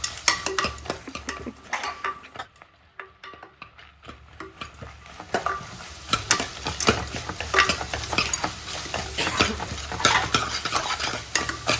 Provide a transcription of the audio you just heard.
(no speech)